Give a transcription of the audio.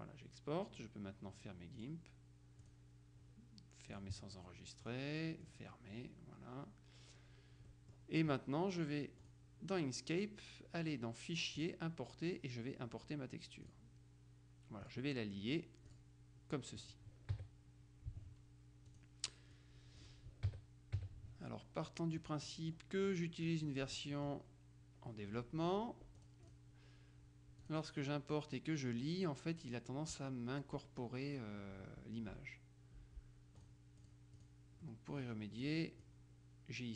Voilà, j'exporte. Je peux maintenant fermer GIMP. Fermer sans enregistrer. Fermer, voilà. Et maintenant, je vais dans Inkscape, aller dans Fichier, Importer, et je vais importer ma texture. Voilà, je vais la lier comme ceci. Alors, partant du principe que j'utilise une version en développement, lorsque j'importe et que je lis, en fait, il a tendance à m'incorporer l'image. Donc, pour y remédier, j'ai